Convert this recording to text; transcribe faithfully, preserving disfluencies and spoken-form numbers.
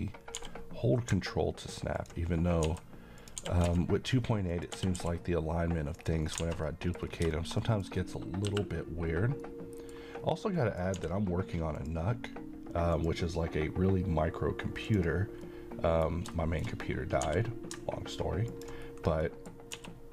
hold control to snap, even though um, with two point eight it seems like the alignment of things whenever I duplicate them sometimes gets a little bit weird. Also got to add that I'm working on a N U C, um, which is like a really micro computer. Um, my main computer died, long story, but